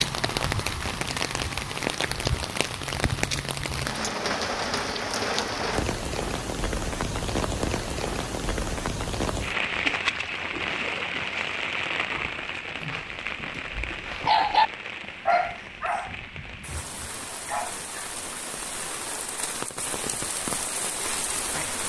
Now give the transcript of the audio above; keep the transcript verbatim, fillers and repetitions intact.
(no speech)